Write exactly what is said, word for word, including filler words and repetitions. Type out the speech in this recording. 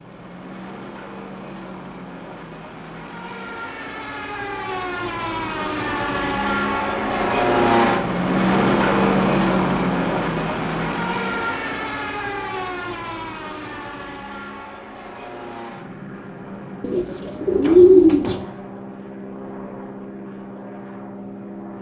(no speech)